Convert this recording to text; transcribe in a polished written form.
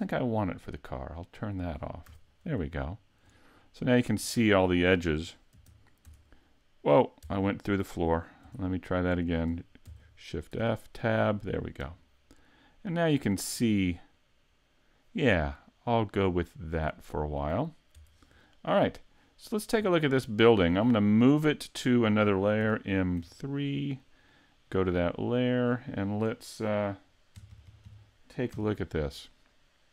think I want it for the car. I'll turn that off. There we go. So now you can see all the edges. Whoa, I went through the floor. Let me try that again. Shift F, tab, there we go. And now you can see, yeah, I'll go with that for a while. All right, so let's take a look at this building. I'm going to move it to another layer, M3. Go to that layer, and let's take a look at this.